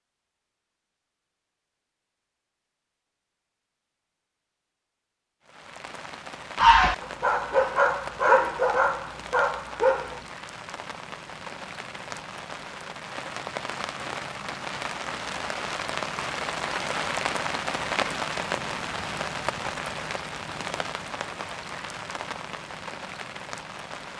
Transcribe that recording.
(no speech)